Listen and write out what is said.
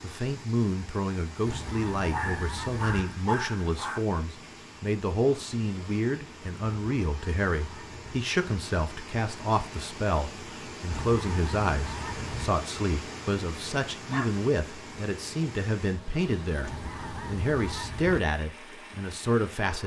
The faint moon throwing a ghostly light over so many motionless forms made the whole scene weird and unreal to Harry. He shook himself to cast off the spell, and closing his eyes, sought sleep. It was of such even width that it seemed to have been painted there, and Harry stared at it in a sort of fascination.